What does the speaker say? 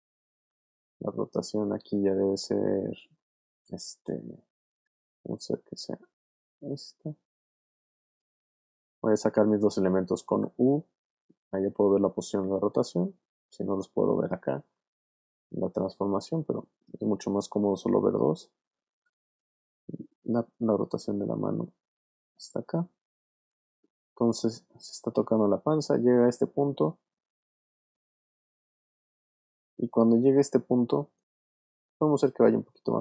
La rotación aquí ya debe ser, vamos a ver que sea esta. Voy a sacar mis dos elementos con U. Ahí ya puedo ver la posición de la rotación. Si no los puedo ver acá en la transformación, pero es mucho más cómodo solo ver dos. La rotación de la mano está acá. Entonces se está tocando la panza, llega a este punto. Y cuando llegue a este punto, vamos a hacer que vaya un poquito más.